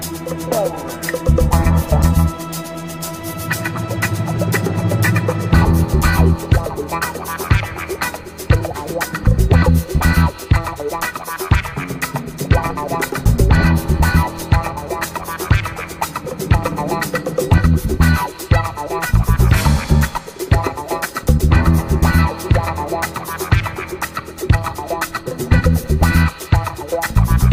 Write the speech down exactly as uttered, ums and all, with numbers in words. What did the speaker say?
(no speech)